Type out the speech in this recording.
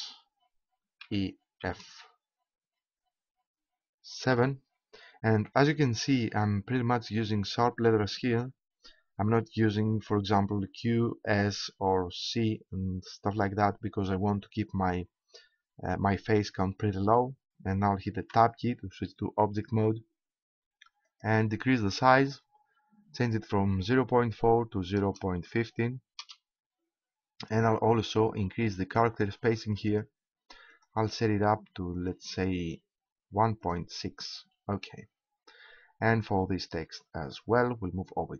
E, F, 7. And as you can see, I'm pretty much using sharp letters here. I'm not using, for example, Q, S or C and stuff like that, because I want to keep my my face count pretty low. And I'll hit the tab key to switch to object mode and decrease the size, change it from 0.4 to 0.15, and I'll also increase the character spacing here. I'll set it up to, let's say, 1.6. Okay. And for this text as well, we'll move over